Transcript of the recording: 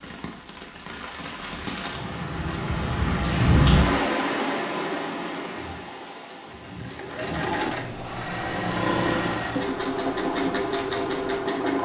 (no speech)